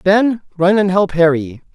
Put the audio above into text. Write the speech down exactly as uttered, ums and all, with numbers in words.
Ben, run and help Harry.